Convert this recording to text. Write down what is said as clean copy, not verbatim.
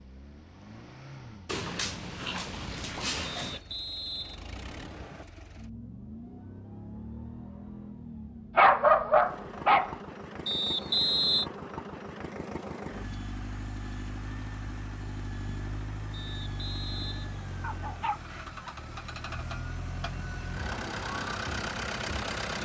(no speech)